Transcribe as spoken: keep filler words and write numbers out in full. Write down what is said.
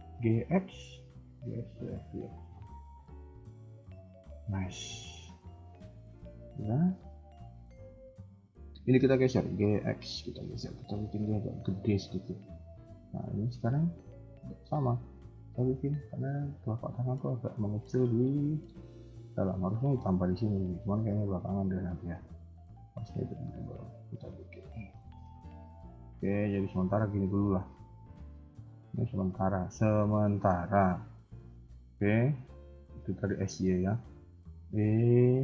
G X geser ya. Nice ya. Ini kita geser G X, kita geser, kita bikin dia agak gede sedikit. Nah ini sekarang sama kita bikin, karena telapak tangan tuh agak mengecil di dalam, harusnya ditambah di sini, cuman kayaknya belakangan deh nanti ya. Harusnya itu nanti baru kita bikin. Oke, jadi sementara gini dulu lah. Ini sementara, sementara. Oke, itu tadi S Y ya. E